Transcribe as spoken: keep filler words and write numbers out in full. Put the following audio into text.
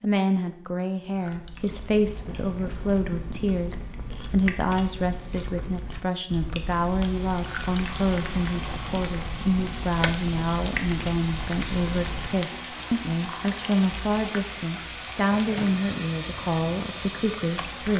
The man had grey hair, his face was overflowed with tears, and his eyes rested with an expression of devouring love on her whom he supported, and whose brow he now and again bent over to kiss. Faintly, as from a far distance, sounded in her ear the call of the cuckoo. Three.